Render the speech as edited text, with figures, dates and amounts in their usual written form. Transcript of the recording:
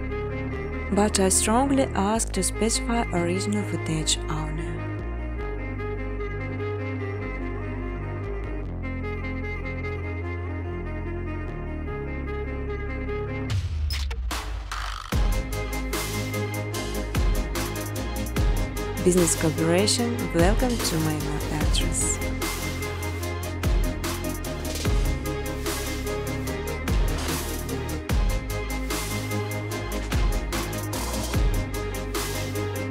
but I strongly ask to specify original footage owner. Business Corporation, welcome to my email address.